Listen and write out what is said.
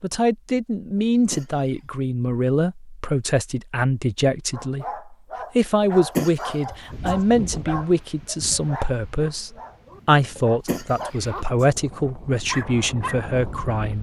But I didn't mean to dye it green, Marilla, protested Anne dejectedly. If I was wicked, I meant to be wicked to some purpose. I thought that was a poetical retribution for her crime.